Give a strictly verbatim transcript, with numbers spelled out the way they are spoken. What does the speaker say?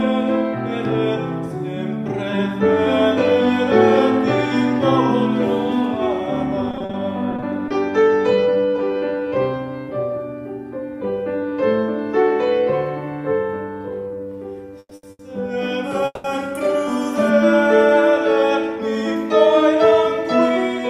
(no speech)